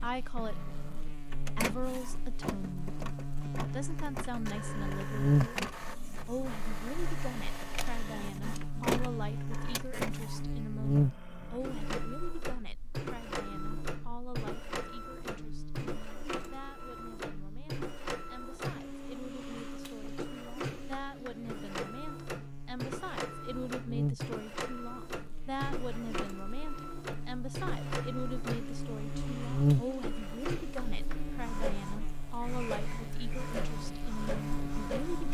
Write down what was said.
I call it Averil's Atonement. Doesn't that sound nice and alliterative? Oh, have you really begun it? Cried Diana, all alight with eager interest in a moment. Oh, have you really begun it? Cried Diana, all alight with eager interest in a moment. That wouldn't have been romantic, and besides, it would have made the story too long. That wouldn't have been romantic, and besides, it would have made the story too long. That wouldn't have been romantic, and besides, it would have made the story too long. Oh, have you really begun it? Cried Diana, all alight with eager interest in a moment. Have you really begun